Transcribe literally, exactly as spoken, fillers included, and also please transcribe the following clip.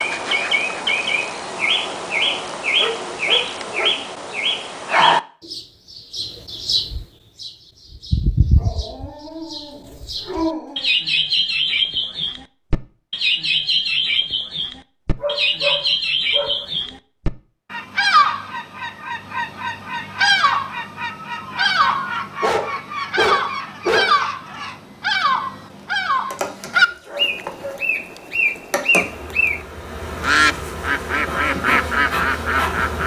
(no speech)